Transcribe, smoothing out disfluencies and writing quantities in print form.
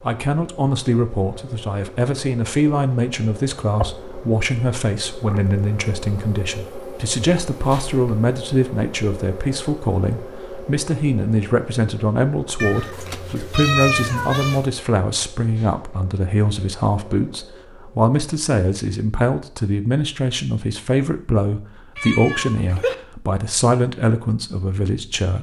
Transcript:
I cannot honestly report that I have ever seen a feline matron of this class washing her face when in an interesting condition. To suggest the pastoral and meditative nature of their peaceful calling, Mr. Heenan is represented on emerald sward, with primroses and other modest flowers springing up under the heels of his half-boots, while Mr. Sayers is impelled to the administration of his favourite blow, the auctioneer, by the silent eloquence of a village church.